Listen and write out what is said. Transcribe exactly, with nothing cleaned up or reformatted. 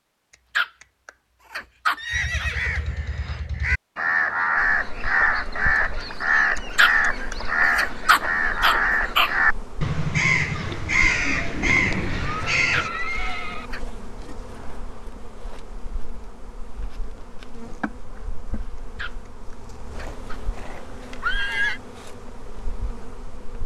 (no speech)